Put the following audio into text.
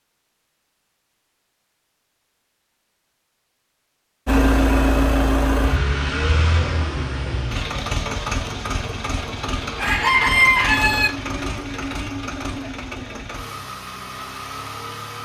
(no speech)